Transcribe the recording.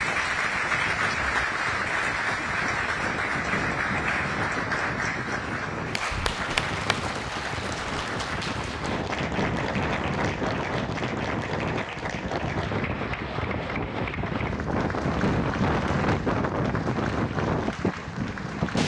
(no speech)